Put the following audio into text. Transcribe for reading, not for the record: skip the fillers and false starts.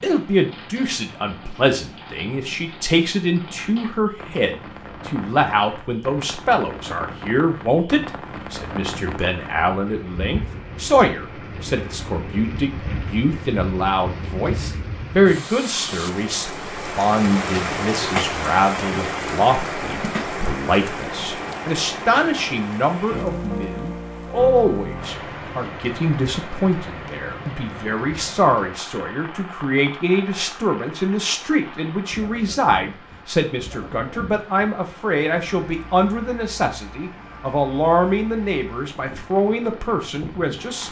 It'll be a deuced unpleasant thing if she takes it into her head to let out when those fellows are here, won't it?" said Mr. Ben Allen at length. "Sawyer," said the scorbutic youth in a loud voice. "Very good, sir," responded Mrs. Razzle with lofty politeness. "An astonishing number of men always are getting disappointed there. I'd be very sorry, Sawyer, to create any disturbance in the street in which you reside," said Mr. Gunter, "but I'm afraid I shall be under the necessity of alarming the neighbors by throwing the person who has just